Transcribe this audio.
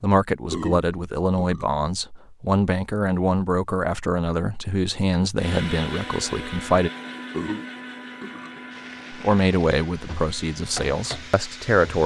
The market was glutted with Illinois bonds, one banker and one broker after another to whose hands they had been recklessly confided or made away with the proceeds of sales. West Territory